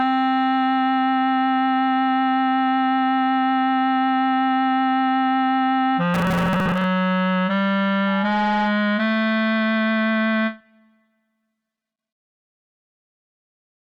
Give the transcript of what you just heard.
(no speech)